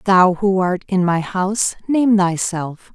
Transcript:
Thou who art in my house, name thyself.